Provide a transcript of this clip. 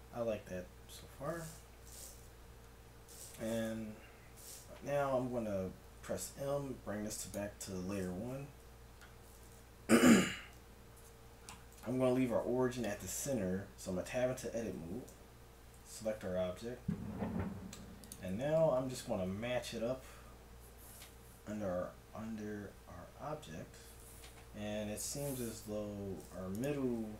I like that so far. And now I'm going to press M, bring this back to layer 1. I'm going to leave our origin at the center, so I'm going to tab into edit mode, select our object, and now I'm just going to match it up under our object, and it seems as though our middle